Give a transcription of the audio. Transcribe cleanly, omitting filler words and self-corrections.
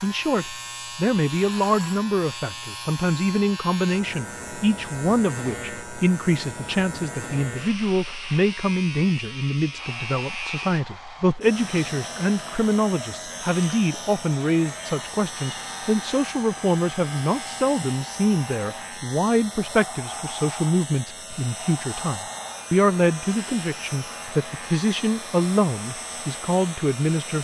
In short, there may be a large number of factors, sometimes even in combination, each one of which increases the chances that the individual may come in danger in the midst of developed society. Both educators and criminologists have indeed often raised such questions, and social reformers have not seldom seen their wide perspectives for social movements in future time. We are led to the conviction that the physician alone is called to administer